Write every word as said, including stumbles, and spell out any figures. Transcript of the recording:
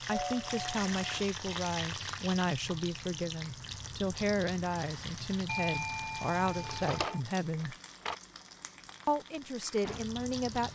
I think just how my shape will rise when I shall be forgiven, till hair and eyes and timid head are out of sight from heaven. All interested in learning about